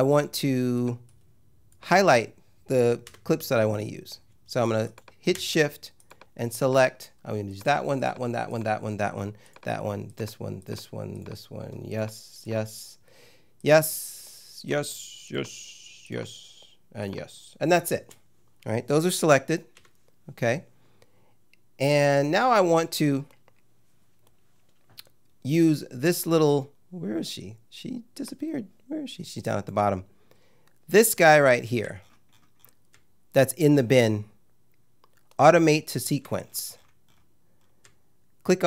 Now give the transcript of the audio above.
I want to highlight the clips that I want to use. So I'm going to hit Shift and select. I'm going to use that one, that one, that one, that one, that one, that one, this one, this one, this one. Yes, yes, yes, yes, yes, yes, and yes. And that's it. All right, those are selected. Okay. And now I want to use this little, where is she? She disappeared. Where is she? She's down at the bottom. This guy right here that's in the bin, automate to sequence. Click